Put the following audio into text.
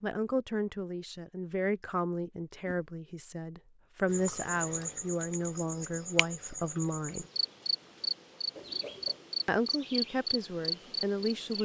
My uncle turned to Alicia, and very calmly and terribly he said, "From this hour you are no longer wife of mine." My Uncle Hugh kept his word, and Alicia